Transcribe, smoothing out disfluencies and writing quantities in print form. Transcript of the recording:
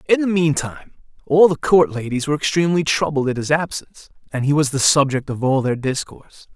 In the meantime, all the court ladies were extremely troubled at his absence, and he was the subject of all their discourse.